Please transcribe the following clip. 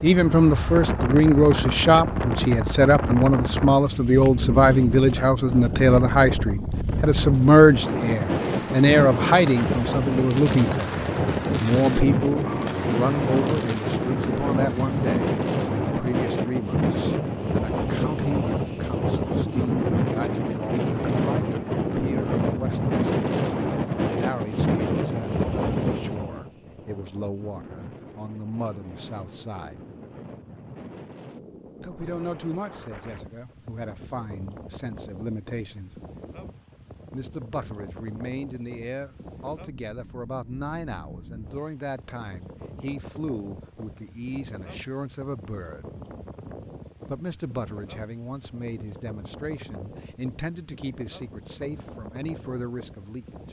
Even from the first greengrocer's shop, which he had set up in one of the smallest of the old surviving village houses in the tail of the high street, had a submerged air, an air of hiding from something it was looking for. More people run over in the streets upon that one day than in the previous 3 months, and a county council steamer in the Isaac Walk collided with the pier of the Westminster and narrowly escaped disaster on the shore. It was low water on the mud on the south side. Hope we don't know too much, said Jessica, who had a fine sense of limitations. Mr. Butteridge remained in the air altogether for about 9 hours, and during that time he flew with the ease and assurance of a bird. But Mr. Butteridge, having once made his demonstration, intended to keep his secret safe from any further risk of leakage.